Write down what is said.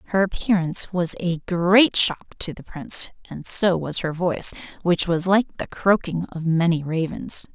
Her appearance was a great shock to the prince, and so was her voice, which was like the croaking of many ravens.